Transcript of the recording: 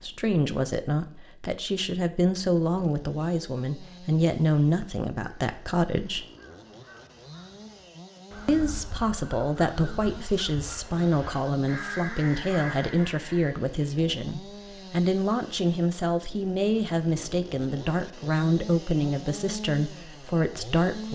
Strange, was it not, that she should have been so long with the wise woman, and yet know nothing about that cottage? It is possible that the white fish's spinal column and flopping tail had interfered with his vision, and in launching himself he may have mistaken the dark round opening of the cistern for its dark